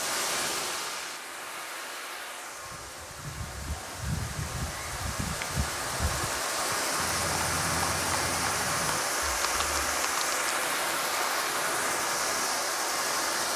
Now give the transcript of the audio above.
(no speech)